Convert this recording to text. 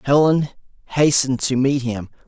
Helen hastened to meet him